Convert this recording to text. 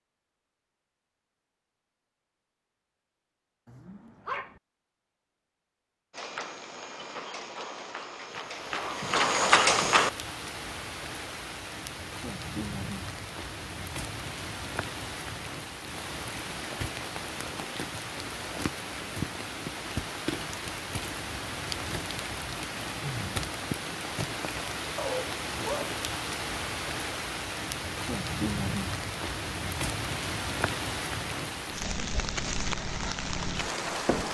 (no speech)